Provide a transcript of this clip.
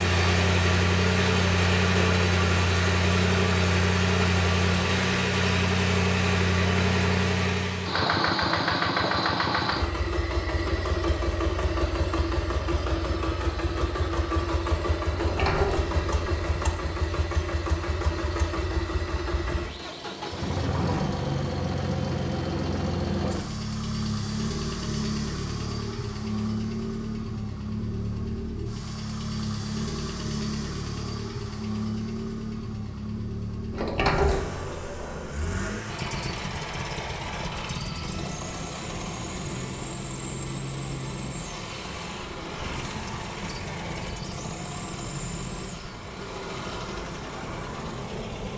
(no speech)